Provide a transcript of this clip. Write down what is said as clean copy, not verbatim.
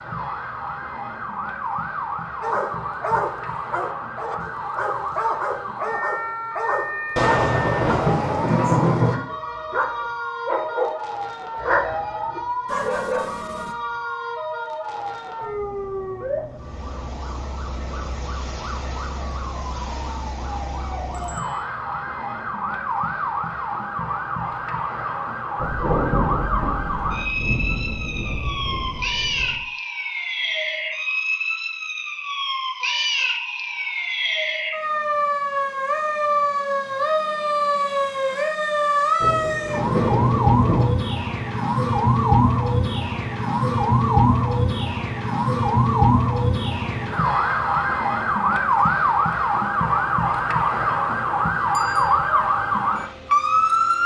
(no speech)